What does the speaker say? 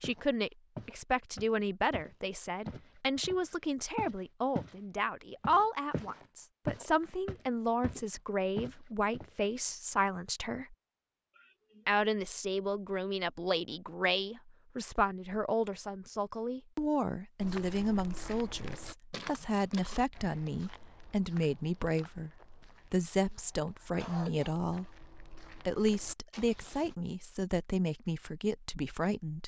She couldn't expect to do any better, they said, and she was looking terribly old and dowdy all at once. But something in Lawrence's grave, white face silenced her. "Out in the stable grooming up Lady Grey," responded her older son sulkily. "War and living among soldiers has had an effect on me and made me braver. The Zepps don't frighten me at all. At least, they excite me so that they make me forget to be frightened.